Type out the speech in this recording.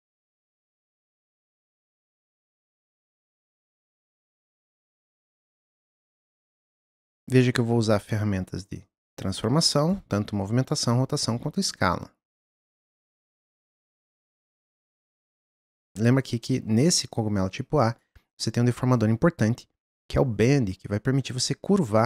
Veja que eu vou usar ferramentas de transformação, tanto movimentação, rotação quanto escala. Lembra aqui que nesse cogumelo tipo A, você tem um deformador importante, que é o bend, que vai permitir você curvar